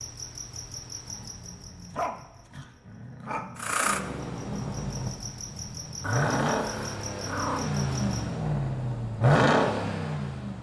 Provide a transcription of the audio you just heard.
(no speech)